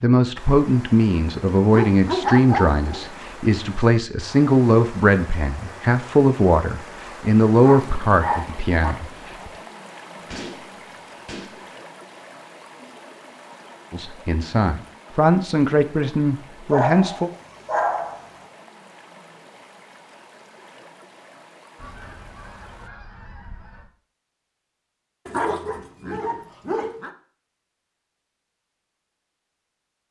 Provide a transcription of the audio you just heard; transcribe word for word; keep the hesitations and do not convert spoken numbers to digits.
The most potent means of avoiding extreme dryness is to place a single loaf bread pan, half full of water, in the lower part of the piano. Inside. France and Great Britain will henceforth